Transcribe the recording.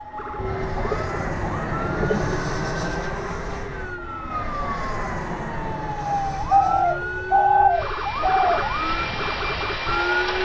(no speech)